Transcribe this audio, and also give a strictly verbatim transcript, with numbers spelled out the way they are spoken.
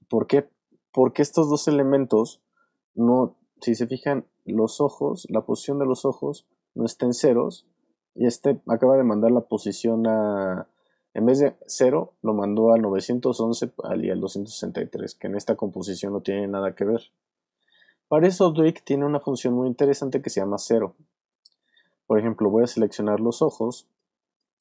¿Por qué? Porque estos dos elementos, no, si se fijan, los ojos, la posición de los ojos no está en ceros, y este acaba de mandar la posición a, en vez de cero, lo mandó al novecientos once y al doscientos sesenta y tres, que en esta composición no tiene nada que ver. Para eso Dweck tiene una función muy interesante que se llama cero. Por ejemplo, voy a seleccionar los ojos